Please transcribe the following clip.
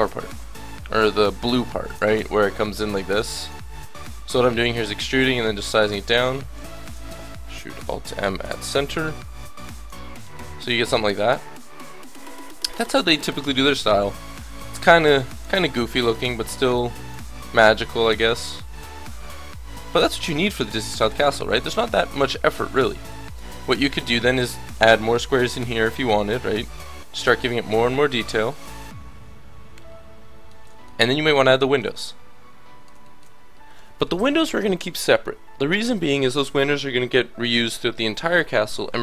part, or the blue part, right, where it comes in like this. So what I'm doing here is extruding and then just sizing it down. Shoot Alt-M at center. So you get something like that. That's how they typically do their style. It's kind of goofy looking, but still magical, I guess. But that's what you need for the Disney style castle, right? There's not that much effort, really. What you could do then is add more squares in here if you wanted, right? Start giving it more and more detail. And then you may want to add the windows. But the windows we're going to keep separate. The reason being is those windows are going to get reused throughout the entire castle and